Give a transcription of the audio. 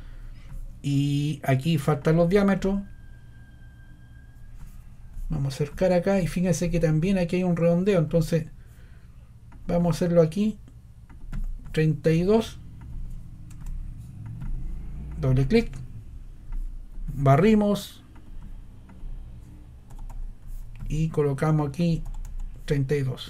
Y aquí faltan los diámetros. Vamos a acercar acá y fíjense que también aquí hay un redondeo. Entonces vamos a hacerlo aquí. 32. Doble clic. Barrimos. Y colocamos aquí 32.